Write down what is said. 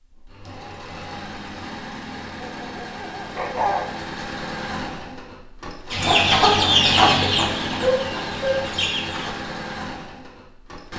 (no speech)